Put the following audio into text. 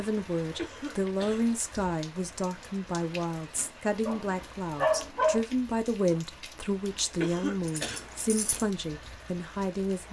Heavenward, the lowering sky was darkened by wild, scudding black clouds, driven by the wind, through which the young moon seemed plunging and hiding its